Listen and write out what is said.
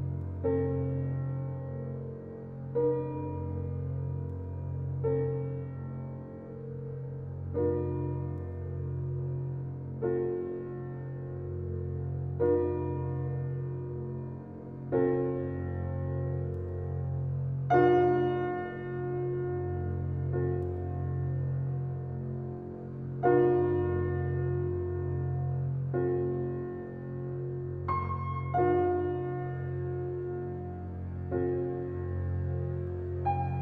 (no speech)